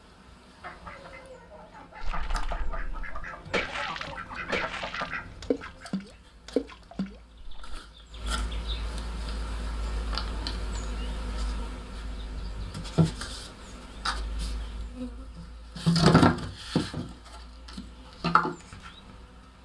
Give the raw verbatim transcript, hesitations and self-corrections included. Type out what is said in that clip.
(no speech)